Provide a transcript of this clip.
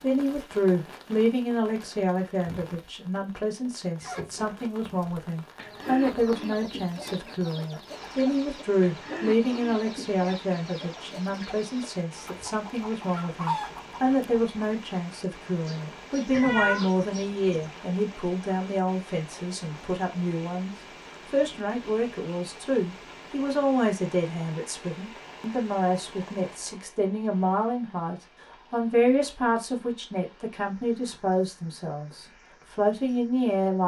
Then he withdrew, leaving in Alexey Alexandrovich an unpleasant sense that something was wrong with him, and that there was no chance of curing it. Then he withdrew, leaving in Alexey Alexandrovich an unpleasant sense that something was wrong with him, and that there was no chance of curing it. We'd been away more than a year, and he'd pulled down the old fences and put up new ones. First-rate work it was, too. He was always a dead hand at swimming, the Maas with nets extending a mile in height, on various parts of which net the company disposed themselves, floating in the air like